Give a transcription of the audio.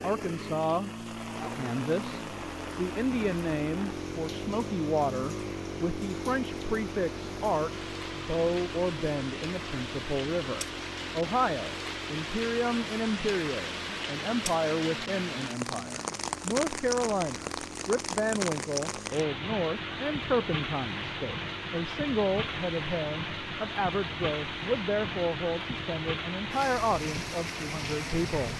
Arkansas, Kansas, the Indian name for smoky water, with the French prefix arc, bow or bend in the principal river. Ohio, imperium in imperio, an empire within an empire. North Carolina, Rip Van Winkle, Old North, and Turpentine State. A single head of hair of average growth would therefore hold suspended an entire audience of 200 people.